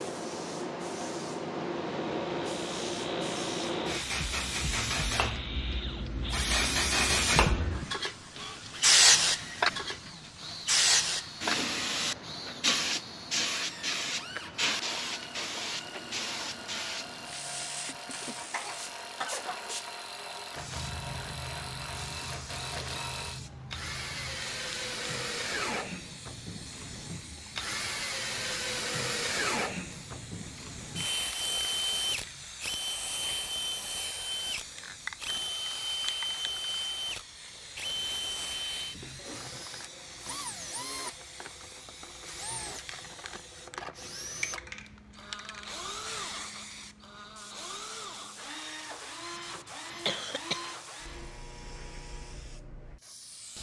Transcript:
(no speech)